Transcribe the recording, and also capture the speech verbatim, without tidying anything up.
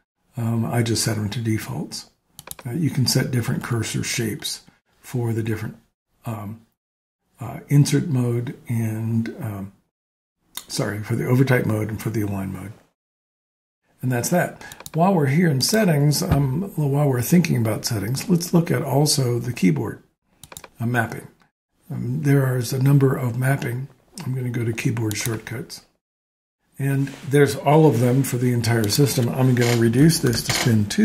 Um, I just set them to defaults. Uh, you can set different cursor shapes for the different um, uh, insert mode and, um, sorry, for the overtype mode and for the align mode. And that's that. While we're here in settings, um, while we're thinking about settings, let's look at also the keyboard uh, mapping. Um, there is a number of mapping. I'm going to go to keyboard shortcuts. And there's all of them for the entire system. I'm going to reduce this to spin two.